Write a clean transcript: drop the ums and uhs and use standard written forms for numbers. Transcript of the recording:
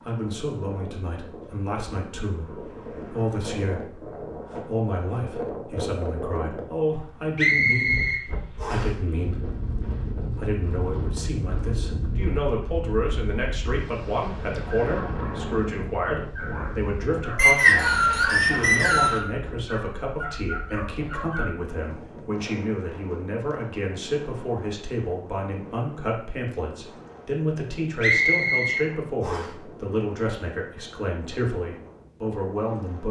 I've been so lonely tonight, and last night too. All this year. All my life, he suddenly cried. Oh, I didn't mean. I didn't know it would seem like this. Do you know the poulterers in the next street but one, at the corner? Scrooge inquired. They would drift apart now, and she would no longer make herself a cup of tea and keep company with him when she knew that he would never again sit before his table binding uncut pamphlets. Then with the tea tray still held straight before her, the little dressmaker exclaimed tearfully, overwhelmed and